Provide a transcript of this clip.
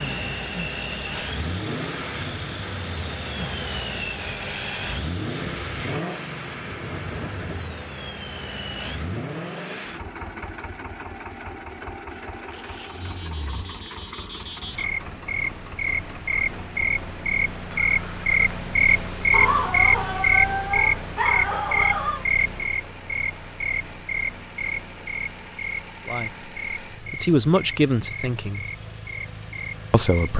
But he was much given to thinking. Also a